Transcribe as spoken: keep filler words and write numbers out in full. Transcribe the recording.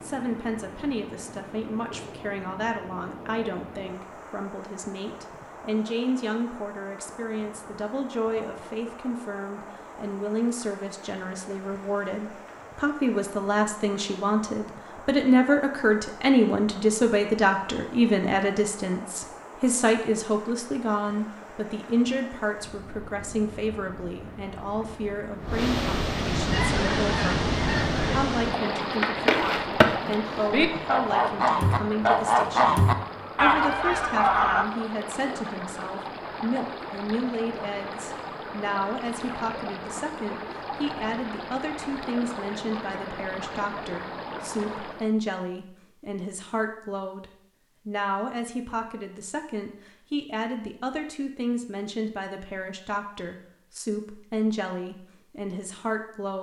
Seven pence a penny of this stuff ain't much for carrying all that along, I don't think, grumbled his mate, and Jane's young porter experienced the double joy of faith confirmed and willing service generously rewarded. Coffee was the last thing she wanted, but it never occurred to anyone to disobey the doctor, even at a distance. His sight is hopelessly gone, but the injured parts were progressing favorably, and all fear of brain complications seemed over. How like him to think of the coffee, and oh, how like him to be coming to the station. Over the first half-crown he had said to himself, milk and new-laid eggs. Now, as he pocketed the second, he added the other two things mentioned by the parish doctor, soup and jelly, and his heart glowed. Now, as he pocketed the second, he added the other two things mentioned by the parish doctor, soup and jelly, and his heart glowed.